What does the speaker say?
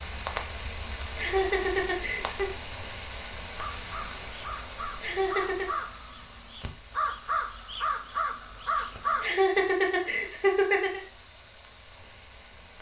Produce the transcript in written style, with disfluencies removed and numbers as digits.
(no speech)